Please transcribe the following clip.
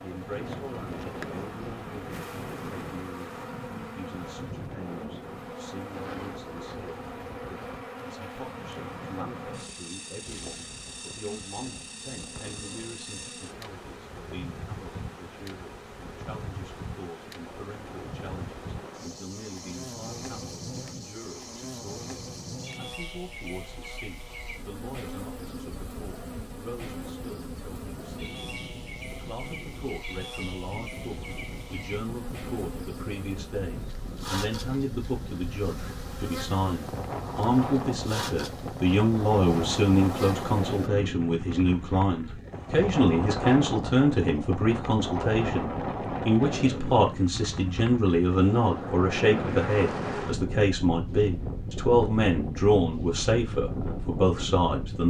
Embrace all action using such venues, see words and say it's hypocrisy to manifest through everyone, but the old monarch then came the nearest intelligence between Hamlet and Jury, challenges for thought and parental challenges until nearly the entire Hamlet and Jury was exhausted. As he walked towards his seat, the lawyers and officers of the court rose and stood until he was seated. The clerk of the court read from a large book the journal of the court of the previous day, and then handed the book to the judge to be signed. Armed with this letter, the young lawyer was soon in close consultation with his new client. Occasionally his counsel turned to him for brief consultation, in which his part consisted generally of a nod or a shake of the head, as the case might be. 12 men drawn were safer for both sides than